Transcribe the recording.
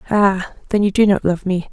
Ah, then you do not love me.